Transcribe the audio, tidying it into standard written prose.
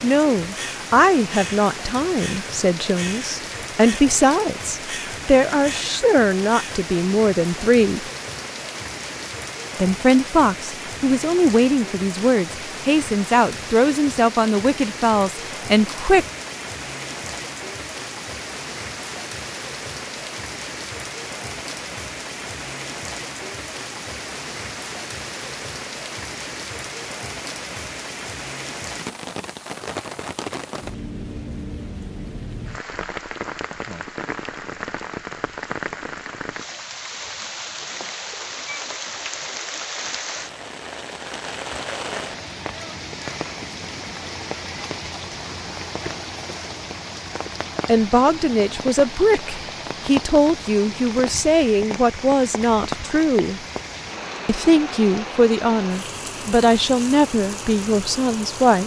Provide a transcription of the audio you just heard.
"No, I have not time," said Jonas. "And besides, there are sure not to be more than 3. Then Friend Fox, who was only waiting for these words, hastens out, throws himself on the wicked fowls, and quick And Bogdanich was a brick. He told you were saying what was not true. I thank you for the honor, but I shall never be your son's wife.